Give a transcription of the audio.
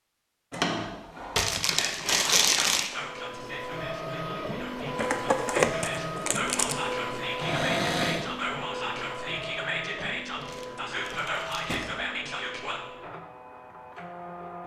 (no speech)